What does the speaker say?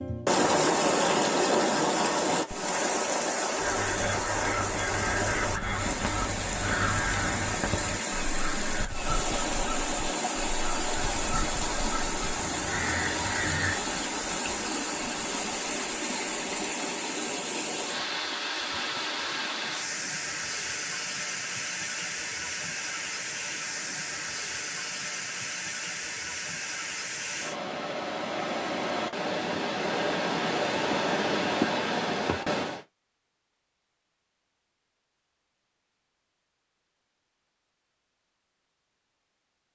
(no speech)